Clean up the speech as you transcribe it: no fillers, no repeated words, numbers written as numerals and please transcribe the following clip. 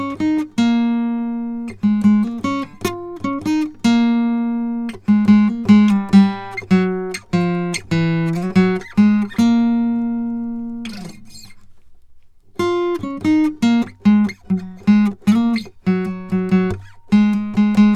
(no speech)